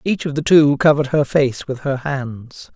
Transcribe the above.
Each of the two covered her face with her hands.